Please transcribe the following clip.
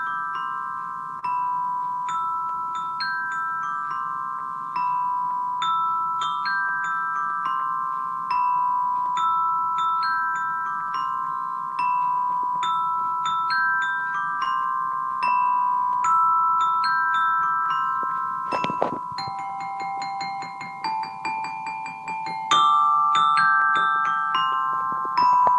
(no speech)